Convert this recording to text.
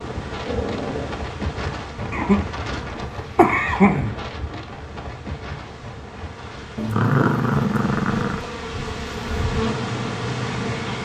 (no speech)